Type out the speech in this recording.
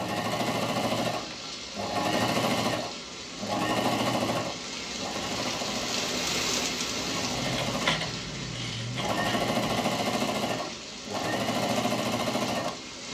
(no speech)